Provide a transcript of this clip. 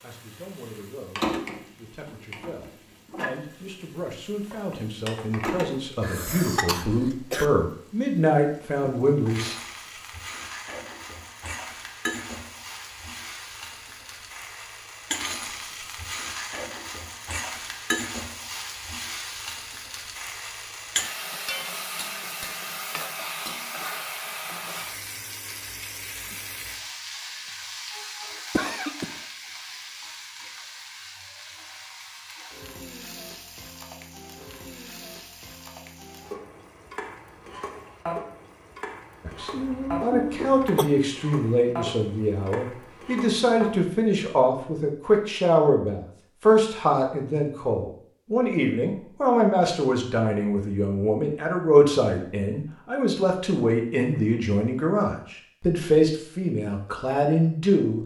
has become one of those, the temperature fell. And Mr. Brush soon found himself in the presence of a beautiful blue bird. Midnight found Wimbley on account of the extreme lateness of the hour, he decided to finish off with a quick shower bath, first hot and then cold. One evening, while my master was dining with a young woman at a roadside inn, I was left to wait in the adjoining garage. A pig-faced female clad in dew